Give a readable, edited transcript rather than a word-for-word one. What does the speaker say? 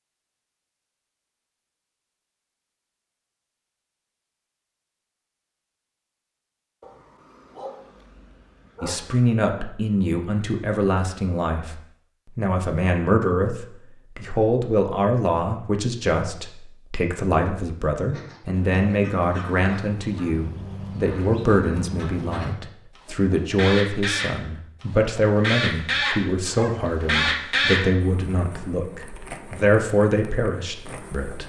Springing up in you unto everlasting life. Now if a man murdereth, behold, will our law, which is just, take the life of his brother? And then may God grant unto you that your burdens may be light, through the joy of his Son. But there were many who were so hardened that they would not look. Therefore they perished.